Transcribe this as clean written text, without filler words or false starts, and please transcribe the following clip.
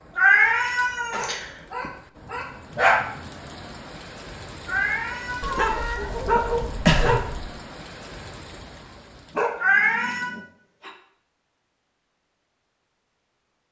(no speech)